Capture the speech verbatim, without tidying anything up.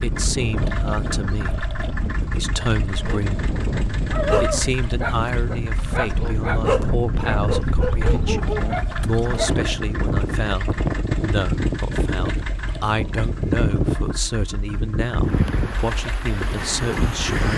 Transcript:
It seemed hard to me. His tone was grim. It seemed an irony of fate beyond my poor powers of comprehension, more especially when I found, no, not found, I don't know for certain even now, watching him and certain sure